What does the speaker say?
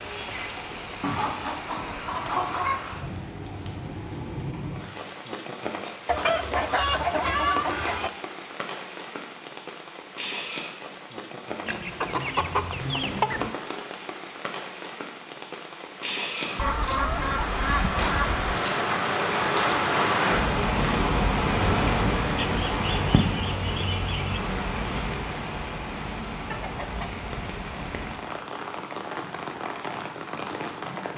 (no speech)